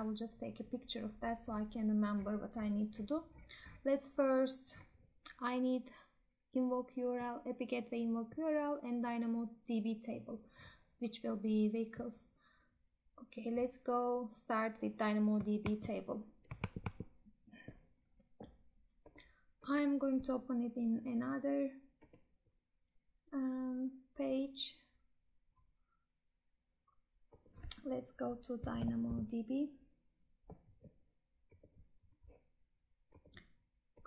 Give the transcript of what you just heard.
I will just take a picture of that so I can remember what I need to do. Let's first, I need invoke URL, Epic Gateway invoke URL, and DynamoDB table, which will be vehicles. Okay, let's go start with DynamoDB table. I'm going to open it in another page. Let's go to DynamoDB.